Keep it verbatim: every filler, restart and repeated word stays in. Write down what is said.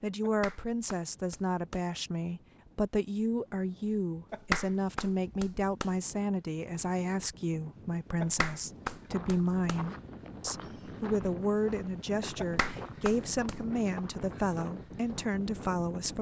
That you are a princess does not abash me, but that you are you is enough to make me doubt my sanity as I ask you, my princess, to be mine." Who with a word and a gesture gave some command to the fellow, and turned to follow us.